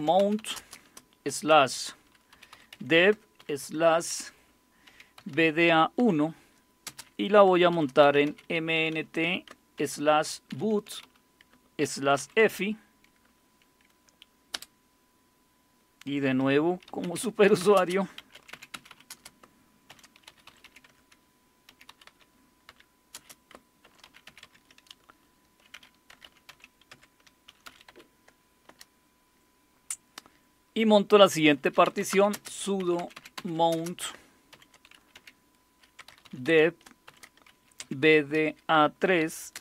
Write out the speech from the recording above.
mount/dev/bda1 y la voy a montar en mnt/boot/efi. Y de nuevo como superusuario y monto la siguiente partición, sudo mount dev bda3